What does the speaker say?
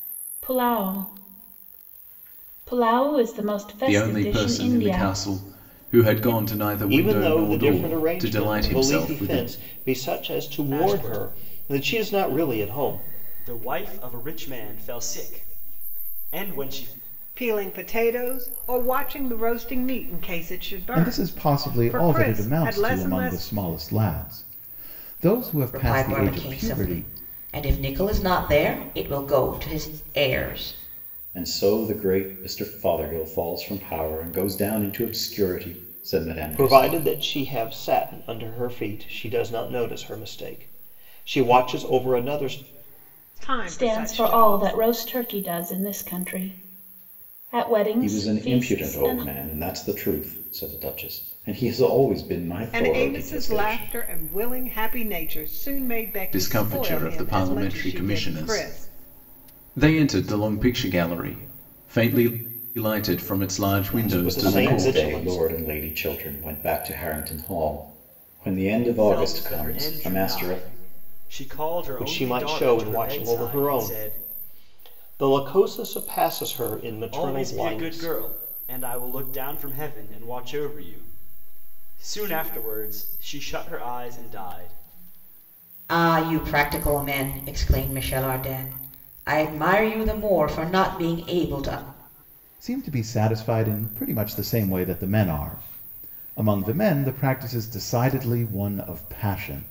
Pulao. Pulao is the most festive the only person in the castle who had gone to neither window nor door to delight himself with it. Be such as to warn her that she is not really at home. The wife of a rich man fell sick, and when she peeling potatoes or watching the roasting meat in case it should burn. And this is possibly all that it amounts to among the smallest lads. Those who have passed the age of puberty. And if Nickel is not there, it will go to his heirs. And so the great Mr. Fothergill falls from power and goes down into obscurity, said Madame. Provided that she have satin under her feet, she does not notice her mistake. She watches over another's time. Stands for all that roast turkey does in this country. At weddings, he was an impudent old man, and that's the truth, said the Duchess. And he has always been my thorough detestation. And Amos's laughter and willing, happy nature soon made Becky discomfiture of the parliamentary commissioners. They entered the long picture gallery, faintly lighted from its large windows to the court. Day, Lord and Lady Chiltern went back to Harrington Hall. When the end of August comes, a master she called her which she might show in watching over her own. Said, the Lycosa surpasses her in maternal blindness. Always be a good girl, and I will look down from heaven and watch over you. Soon afterwards, she shut her eyes and died. Ah, you practical men, exclaimed Michel Ardan. I admire you the more for not being able to seem to be satisfied in pretty much the same way that the men are. Among the men, the practice is decidedly one of passion.